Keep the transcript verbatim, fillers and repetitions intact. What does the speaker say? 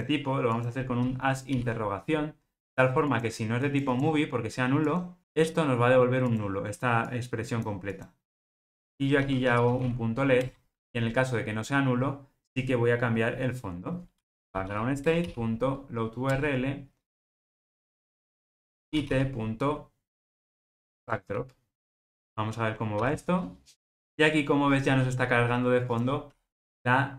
tipo lo vamos a hacer con un as interrogación, de tal forma que si no es de tipo movie, porque sea nulo, esto nos va a devolver un nulo, esta expresión completa. Y yo aquí ya hago un punto L E D, y en el caso de que no sea nulo, sí que voy a cambiar el fondo. Background state punto load U R L it punto backdrop. Vamos a ver cómo va esto. Y aquí, como ves, ya nos está cargando de fondo la